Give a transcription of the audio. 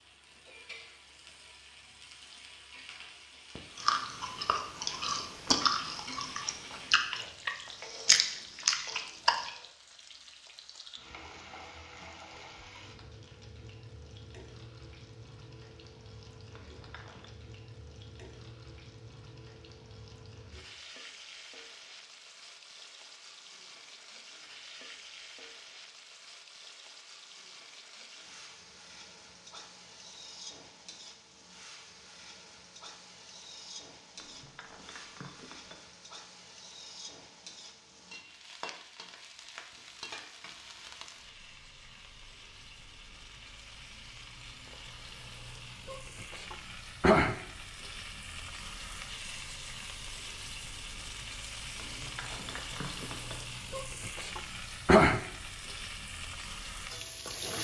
(no speech)